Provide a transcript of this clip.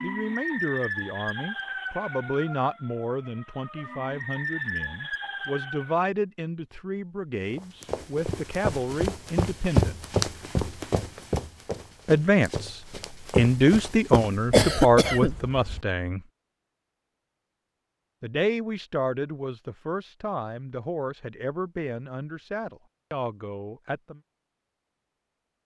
The remainder of the army, probably not more than 2,500 men, was divided into 3 brigades, with the cavalry independent. Advance. Induce the owner to part with the Mustang. The day we started was the first time the horse had ever been under saddle. I'll go at the